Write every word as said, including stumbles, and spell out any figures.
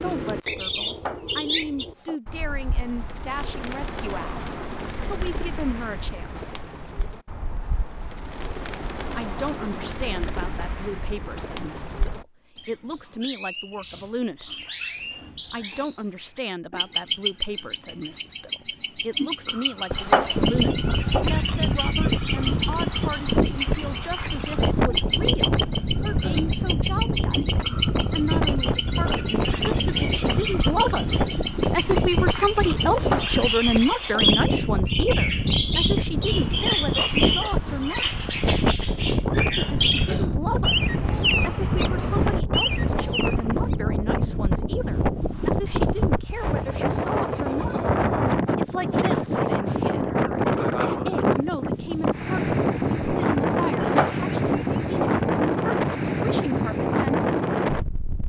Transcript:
Don't let's gurgle. I mean, do daring and dashing rescue acts. Till we've given her a chance. I don't understand about that blue paper, said Missus Biddle. It looks to me like the work of a lunatic. I don't understand about that blue paper, said Missus Biddle. It looks to me like the work of a lunatic. Yes, said Robert, and the odd part is that we feel just as if it was real. Her being so jolly at it. And not only the carpet, just as if she didn't love us. As if we were somebody else's children and not very nice ones either. As if she didn't care whether she saw us or not. Just as if she didn't love us. As if we were somebody else's children and not very nice ones either. As if she didn't care whether she saw us or not. It's like this, said Anthea in a hurry. That egg, you know, that came in the carpet. We put it in the fire and it hatched into the phoenix, and the carpet was a wishing carpet, and...